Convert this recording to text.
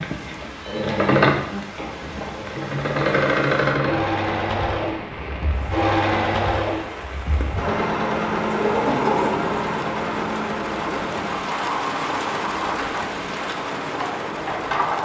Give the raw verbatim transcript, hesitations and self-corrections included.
(no speech)